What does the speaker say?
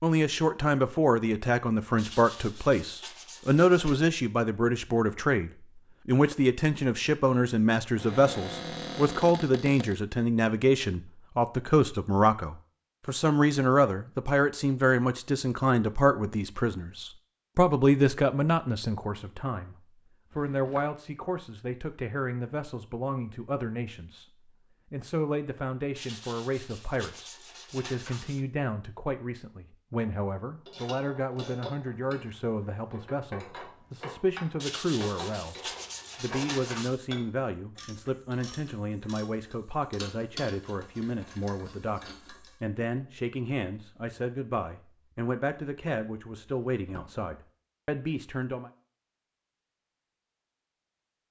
Only a short time before the attack on the French bark took place, a notice was issued by the British Board of Trade, in which the attention of ship owners and masters of vessels was called to the dangers attending navigation off the coast of Morocco. For some reason or other, the pirates seemed very much disinclined to part with these prisoners. Probably this got monotonous in course of time, for in their wild sea courses they took to harrying the vessels belonging to other nations, and so laid the foundation for a race of pirates, which has continued down to quite recently. When, however, the latter got within 100 yards or so of the helpless vessel, the suspicions of the crew were aroused. The bead was of no seeming value, and slipped unintentionally into my waistcoat pocket as I chatted for a few minutes more with the doctor. And then, shaking hands, I said goodbye, and went back to the cab which was still waiting outside. Red Beast turned on my